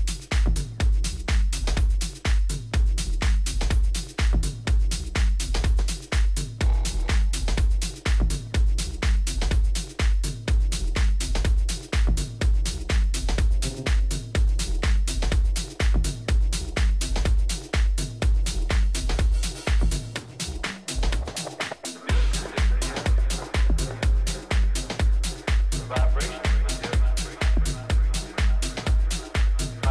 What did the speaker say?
(no speech)